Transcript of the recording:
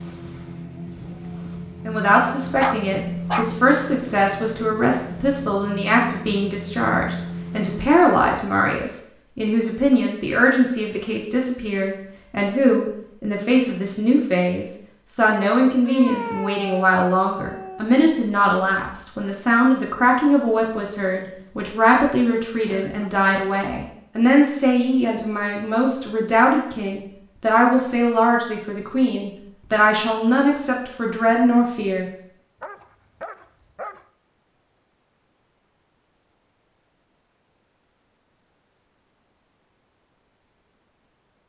And without suspecting it, his first success was to arrest the pistol in the act of being discharged, and to paralyze Marius, in whose opinion the urgency of the case disappeared, and who, in the face of this new phase, saw no inconvenience in waiting a while longer. A minute had not elapsed when the sound of the cracking of a whip was heard, which rapidly retreated and died away. And then say ye unto my most redoubted king, that I will say largely for the queen, that I shall none accept for dread nor fear.